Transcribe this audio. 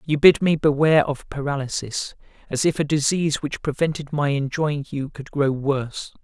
You bid me beware of paralysis, as if a disease which prevented my enjoying you could grow worse.